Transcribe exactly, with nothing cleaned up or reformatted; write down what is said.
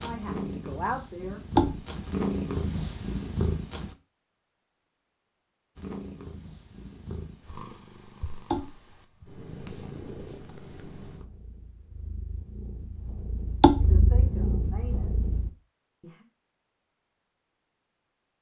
I have to go out there.